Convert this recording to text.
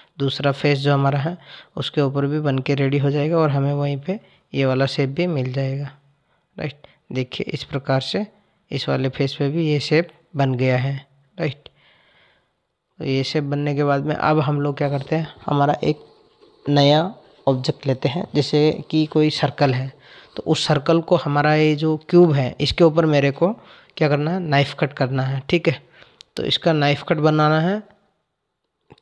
दूसरा फेस जो हमारा है उसके ऊपर भी बन के रेडी हो जाएगा और हमें वहीं पे ये वाला शेप भी मिल जाएगा। राइट, देखिए इस प्रकार से इस वाले फेस पे भी ये शेप बन गया है। राइट, तो ये शेप बनने के बाद में अब हम लोग क्या करते हैं, हमारा एक नया ऑब्जेक्ट लेते हैं, जैसे कि कोई सर्कल है, तो उस सर्कल को हमारा ये जो क्यूब है इसके ऊपर मेरे को क्या करना है, नाइफ कट करना है। ठीक है, तो इसका नाइफ कट बनाना है